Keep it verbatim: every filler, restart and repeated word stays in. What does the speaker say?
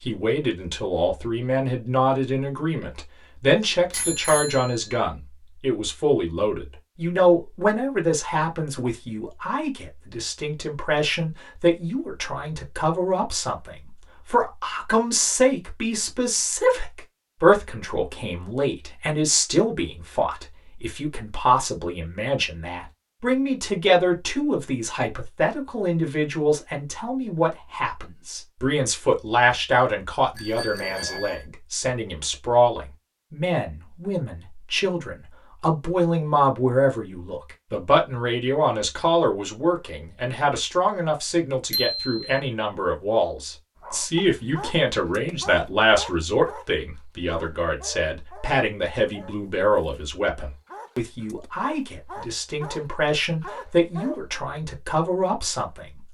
He waited until all three men had nodded in agreement, then checked the charge on his gun. It was fully loaded. You know, whenever this happens with you, I get the distinct impression that you are trying to cover up something. For Occam's sake, be specific. Birth control came late and is still being fought, if you can possibly imagine that. Bring me together two of these hypothetical individuals and tell me what happens. Brien's foot lashed out and caught the other man's leg, sending him sprawling. Men, women, children, a boiling mob wherever you look. The button radio on his collar was working and had a strong enough signal to get through any number of walls. See if you can't arrange that last resort thing, the other guard said, patting the heavy blue barrel of his weapon. With you, I get the distinct impression that you are trying to cover up something.